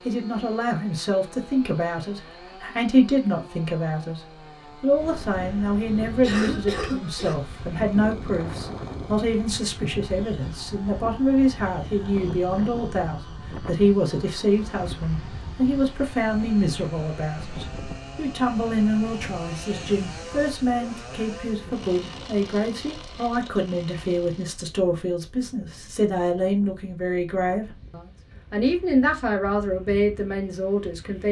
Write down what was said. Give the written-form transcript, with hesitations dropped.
He did not allow himself to think about it, and he did not think about it. But all the same, though he never admitted it to himself and had no proofs, not even suspicious evidence, in the bottom of his heart he knew beyond all doubt that he was a deceived husband, and he was profoundly miserable about it. "You tumble in and we'll try," says Jim. "First man to keep you for good, eh, Gracie?" "Oh, I couldn't interfere with Mr. Storefield's business," said Aileen, looking very grave. "And even in that I rather obeyed the men's orders conveyed